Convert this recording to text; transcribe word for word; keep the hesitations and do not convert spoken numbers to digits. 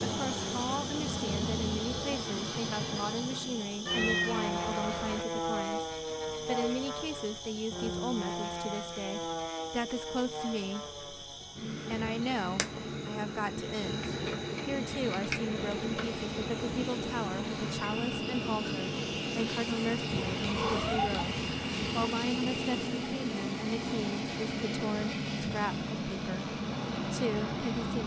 Of course, all understand that in many places they have modern machinery and make wine along scientific lines, but in many cases they use these old methods to this day. Death is close to me, and I know I have got to end. Here too are seen the broken pieces of the cathedral tower with the chalice and altar and Cardinal Mercier in his ghostly robes, while lying on the steps between him and the king is the torn scrap of paper. Too can be seen